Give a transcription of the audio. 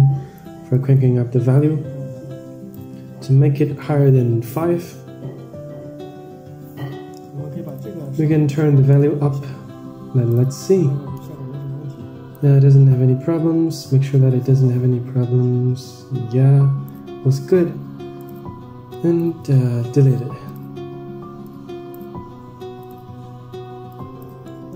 for cranking up the value. To make it higher than 5, we can turn the value up. Let's see. Yeah, it doesn't have any problems. Make sure that it doesn't have any problems. Yeah, looks good. And delete it.